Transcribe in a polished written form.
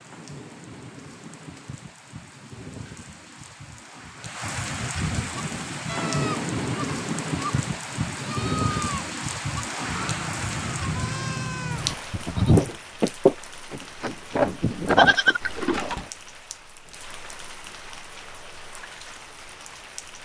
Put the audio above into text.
(no speech)